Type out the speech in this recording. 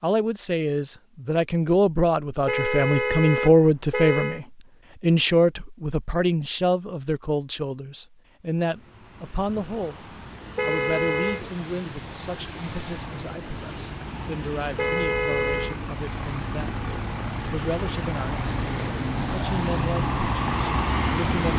All I would say is that I can go abroad without your family coming forward to favor me. In short, with a parting shove of their cold shoulders. And that, upon the whole, I would rather leave England with such impetus as I possess, than derive any acceleration of it from them. The relish of an artist, touching no more creatures, looking at